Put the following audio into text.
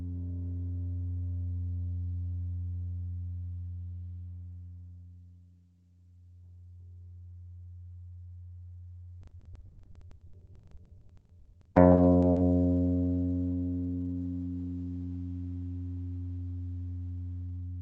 (no speech)